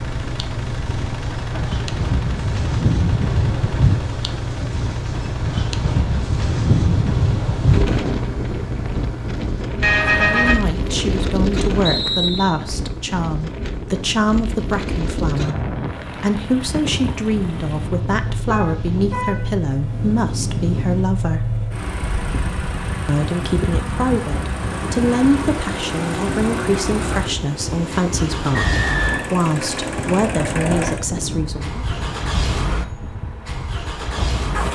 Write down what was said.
She was going to work the last charm, the charm of the bracken flower, and whoso she dreamed of with that flower beneath her pillow must be her lover. And keeping it private, to lend the passion of increasing freshness on Fancy's part, whilst, whether from these accessories or not,